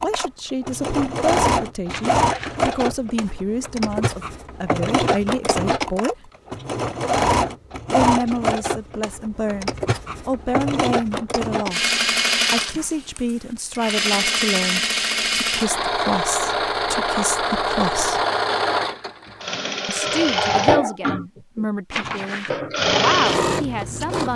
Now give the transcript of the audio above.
Why should she disappoint those expectations because of the imperious demands of a very highly excited boy? All memories that bless and burn, all barren gain and bitter loss. I kiss each beat and strive at last to learn to kiss the cross, to kiss the cross. Steed to the gills again, murmured Pete gaily. Wow, he has some